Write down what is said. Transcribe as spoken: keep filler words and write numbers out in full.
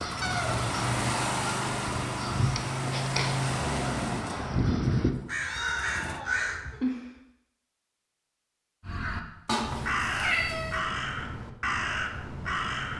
(no speech)